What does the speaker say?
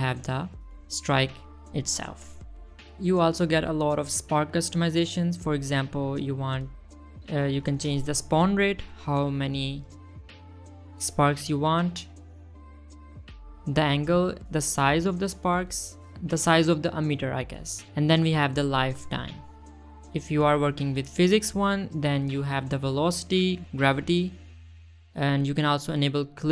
have the strike itself. You also get a lot of Spark customizations. For example, you can change the spawn rate, how many sparks you want, the angle, the size of the sparks, the size of the emitter, I guess. And then we have the lifetime. If you are working with physics one, then you have the velocity, gravity, and you can also enable